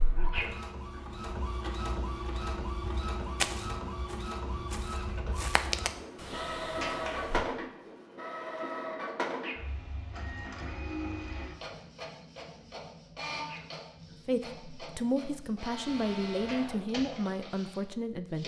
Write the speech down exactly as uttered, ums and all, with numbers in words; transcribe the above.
Faith, to move his compassion by relating to him my unfortunate adventure.